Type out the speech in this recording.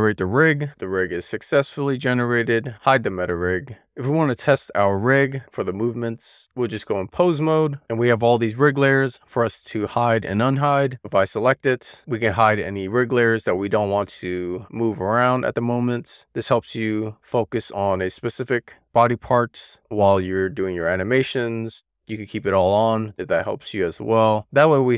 Generate the rig. The rig is successfully generated. Hide the meta rig. If we want to test our rig for the movements, we'll just go in pose mode, and we have all these rig layers for us to hide and unhide. If I select it, we can hide any rig layers that we don't want to move around at the moment. This helps you focus on a specific body part while you're doing your animations. You can keep it all on if that helps you as well. That way we